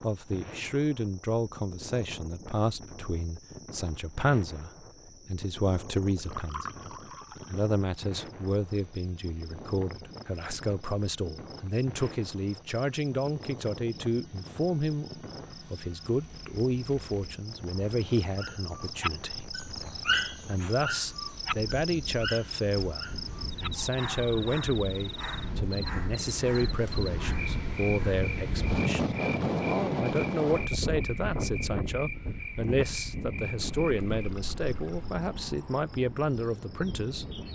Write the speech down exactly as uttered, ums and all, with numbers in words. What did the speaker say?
of the shrewd and droll conversation that passed between Sancho Panza and his wife Teresa Panza, and other matters worthy of being duly recorded. Carrasco promised all, and then took his leave, charging Don Quixote to inform him of his good or evil fortunes whenever he had an opportunity. And thus they bade each other farewell, and Sancho went away to make the necessary preparations for their expedition. "Oh, I don't know what to say to that," said Sancho, "unless that the historian made a mistake, or perhaps it might be a blunder of the printers."